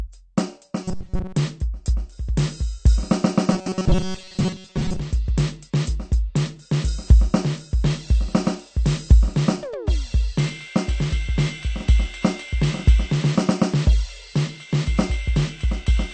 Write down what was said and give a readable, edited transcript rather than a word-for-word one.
(no speech)